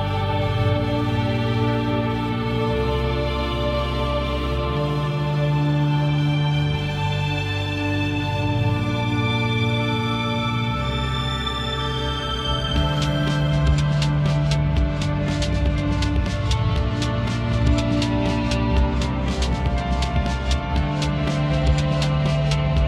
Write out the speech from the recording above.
(no speech)